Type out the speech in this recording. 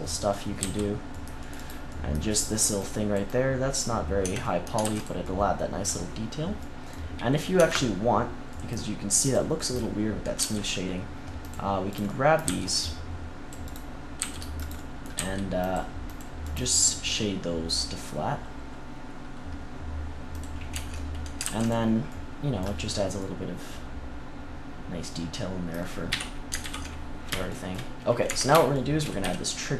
stuff you can do. And just this little thing right there, that's not very high poly, but it'll add that nice little detail. And if you actually want, because you can see that looks a little weird with that smooth shading, we can grab these and just shade those to flat. And then, you know, it just adds a little bit of nice detail in there for everything. Okay, so now what we're going to do is we're going to add this trigger.